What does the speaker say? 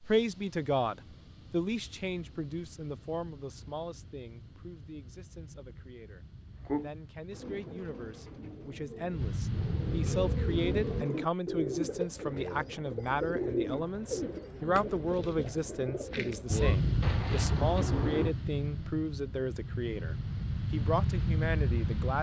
Praise be to God! The least change produced in the form of the smallest thing proves the existence of a creator. Then can this great universe, which is endless, be self-created and come into existence from the action of matter and the elements? Throughout the world of existence it is the same. The smallest created thing proves that there is a creator. He brought to humanity the glad